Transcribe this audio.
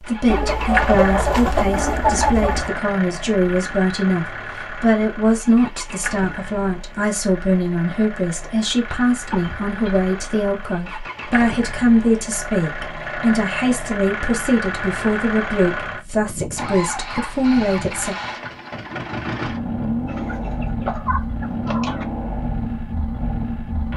The bit of glass or paste displayed to the coroner's jury was bright enough, but it was not the spark of light I saw burning on her breast as she passed me on her way to the alcove. But I had come there to speak, and I hastily proceeded before the rebuke thus expressed could formulate itself.